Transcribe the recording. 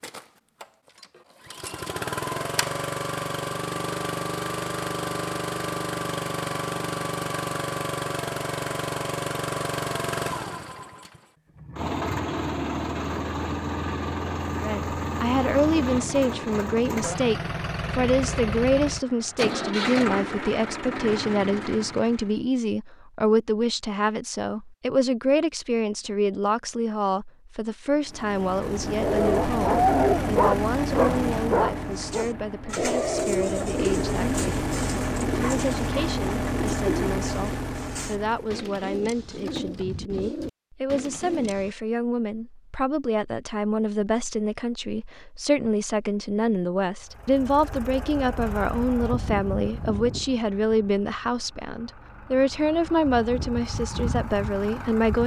Been saved from a great mistake, for it is the greatest of mistakes to begin life with the expectation that it is going to be easy, or with the wish to have it so. It was a great experience to read Locksley Hall for the first time while it was yet a new home, and while one's own young life was stirred by the prophetic spirit of the age that great. Women's education, I said to myself, for that was what I meant it should be to me. It was a seminary for young women. Probably at that time one of the best in the country, certainly second to none in the West. It involved the breaking up of our own little family, of which she had really been the house band, the return of my mother to my sisters at Beverly, and my going